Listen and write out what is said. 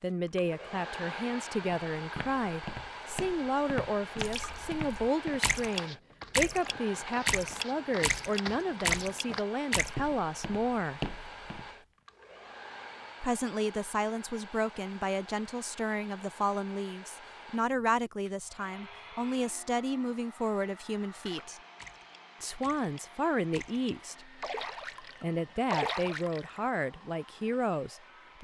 Then Medea clapped her hands together and cried, "Sing louder, Orpheus, sing a bolder strain. Wake up these hapless sluggards, or none of them will see the land of Hellas more." Presently the silence was broken by a gentle stirring of the fallen leaves, not erratically this time, only a steady moving forward of human feet. Swans far in the east. And at that they rode hard like heroes.